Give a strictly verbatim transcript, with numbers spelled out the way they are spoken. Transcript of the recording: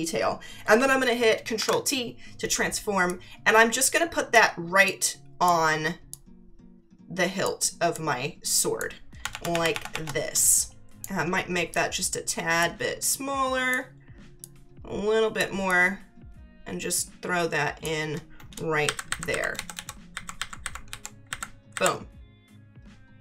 detail. And then I'm going to hit Control T to transform, and I'm just going to put that right on the hilt of my sword, like this. I might make that just a tad bit smaller, a little bit more, and just throw that in right there. Boom.